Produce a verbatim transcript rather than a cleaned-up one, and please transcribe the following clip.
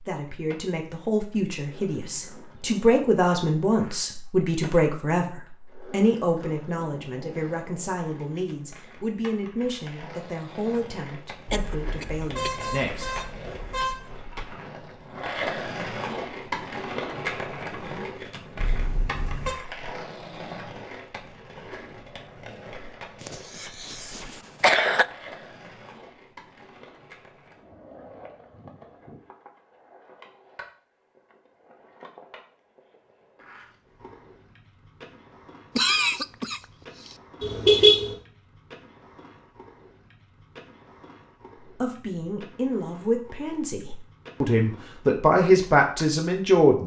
That appeared to make the whole future hideous. To break with Osmond once would be to break forever. Any open acknowledgement of irreconcilable needs would be an admission that their whole attempt had proved a failure. Next. Of being in love with Pansy. Told him that by his baptism in Jordan